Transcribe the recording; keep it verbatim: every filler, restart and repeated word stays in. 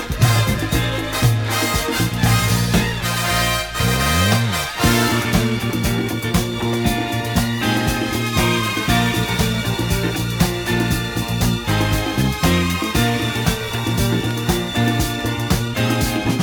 (no speech)